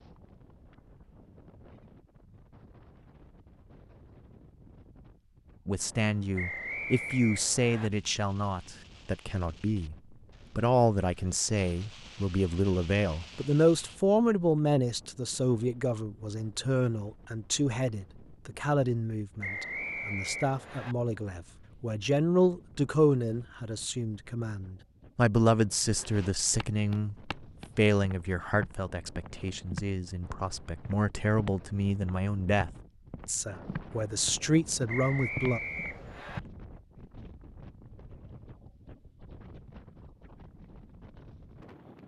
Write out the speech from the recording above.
withstand you, if you say that it shall not. That cannot be. But all that I can say will be of little avail. But the most formidable menace to the Soviet government was internal and two-headed, the Kaledin movement and the staff at Mogilev, where General Dukhonin had assumed command. My beloved sister, the sickening failing of your heartfelt expectations is, in prospect, more terrible to me than my own death. Where the streets had run with blood.